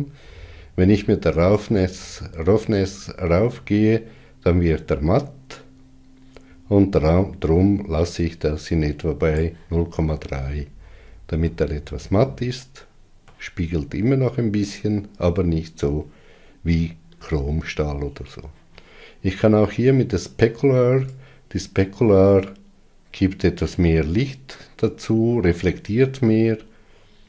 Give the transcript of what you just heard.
Wenn ich mit der Roughness raufgehe, dann wird er matt und darum lasse ich das in etwa bei 0,3, damit er etwas matt ist. Spiegelt immer noch ein bisschen, aber nicht so wie Chromstahl oder so. Ich kann auch hier mit der Specular, die Specular gibt etwas mehr Licht dazu, reflektiert mehr